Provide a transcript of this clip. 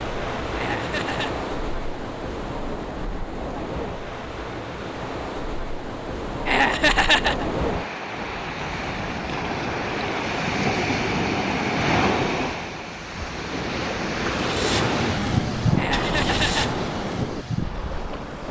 (no speech)